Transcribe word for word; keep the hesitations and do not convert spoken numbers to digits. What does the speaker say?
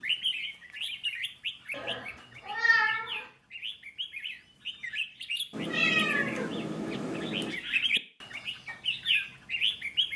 (no speech)